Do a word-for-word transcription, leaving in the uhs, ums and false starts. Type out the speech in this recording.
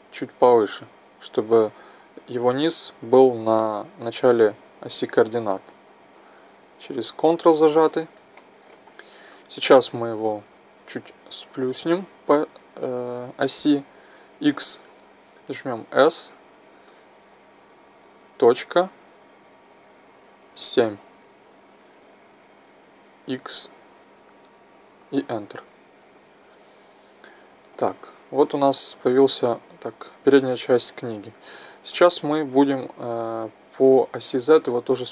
чуть повыше, чтобы его низ был на начале оси координат. Через контрол зажатый. Сейчас мы его чуть сплюснем по э, оси X. Жмем S. Точка. семь. X. И Enter. Так, вот у нас появился так, передняя часть книги. Сейчас мы будем э, по оси Z его тоже